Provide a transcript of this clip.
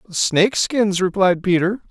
"Snakeskins," replied Peter.